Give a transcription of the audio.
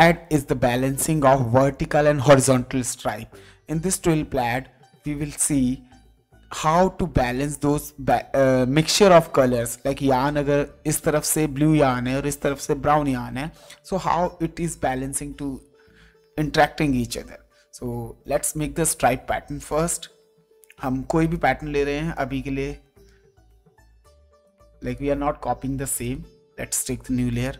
Add is the balancing of vertical and horizontal stripe. In this tool pad we will see how to balance those mixture of colors, like yarn अगर इस तरफ से blue yarn है और इस तरफ से brown yarn है, so how it is balancing to interacting each other. So let's make the stripe pattern first. हम कोई भी pattern ले रहे हैं अभी के लिए, like we are not copying the same. Let's take the new layer.